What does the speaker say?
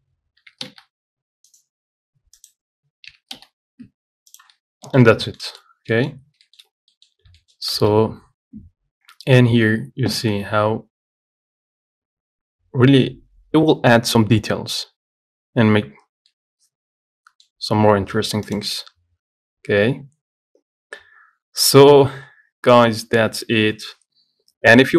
And that's it. Okay. So, and here you see how really it will add some details and make some more interesting things. Okay. So guys, that's it. And if you